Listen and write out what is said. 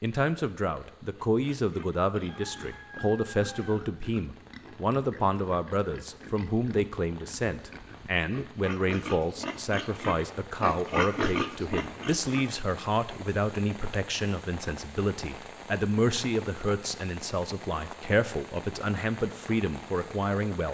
In times of drought, the Koyis of the Godavari district hold a festival to Bhima, one of the Pandava brothers from whom they claim descent, and, when rain fails, sacrifice a cow or a pig to him. This leaves her heart without any protection of insensibility, at the mercy of the hurts and insults of life, careful of its unhampered freedom for acquiring wealth.